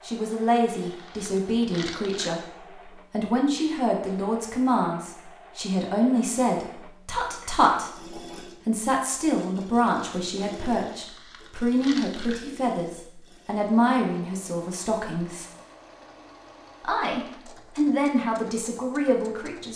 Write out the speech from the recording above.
She was a lazy, disobedient creature, and when she heard the Lord's commands, she had only said, "Tut, tut," and sat still on the branch where she had perched, preening her pretty feathers and admiring her silver stockings. Aye, and then how the disagreeable creatures